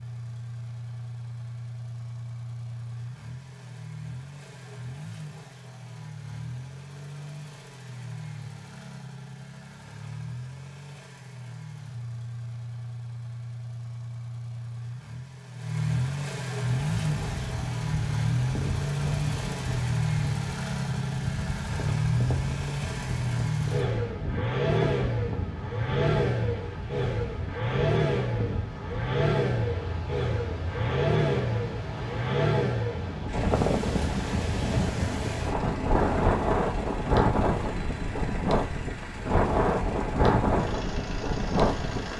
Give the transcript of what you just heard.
(no speech)